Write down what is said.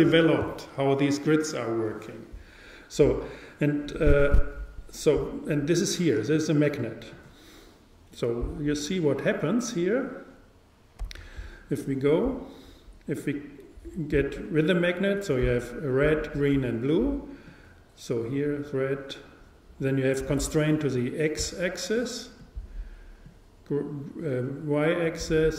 developed how these grids are working. So this is here. This is a magnet. So you see what happens here. If we get with the magnet, so you have red, green, and blue. So here red. Then you have constraint to the x-axis, y-axis,